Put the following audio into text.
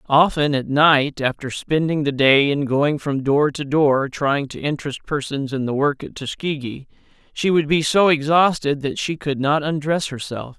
Often at night, after spending the day and going from door to door trying to interest persons in the work at Tuskegee, she would be so exhausted that she could not undress herself.